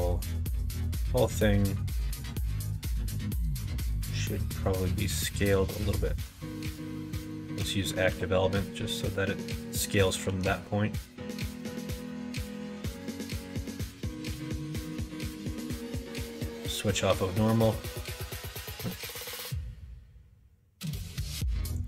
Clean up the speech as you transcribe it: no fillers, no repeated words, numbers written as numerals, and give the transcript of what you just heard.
whole thing should probably be scaled a little bit. Let's use active element just so that it scales from that point. Switch off of normal.